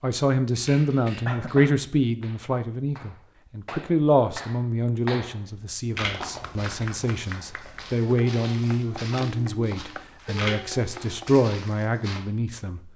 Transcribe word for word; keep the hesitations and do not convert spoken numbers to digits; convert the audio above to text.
I saw him descend the mountain with greater speed than the flight of an eagle, and quickly lost among the undulations of the sea of ice. My sensations, they weighed on me with the mountain's weight, and their excess destroyed my agony beneath them.